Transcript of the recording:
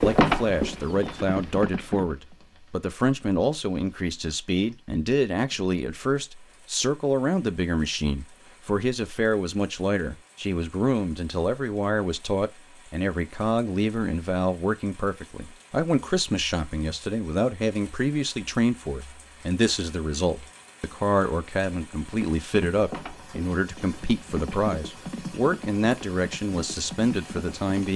Like a flash, the red cloud darted forward. But the Frenchman also increased his speed and did actually, at first, circle around the bigger machine, for his affair was much lighter. She was groomed until every wire was taut and every cog, lever, and valve working perfectly. I went Christmas shopping yesterday without having previously trained for it, and this is the result. The car or cabin completely fitted up in order to compete for the prize. Work in that direction was suspended for the time being.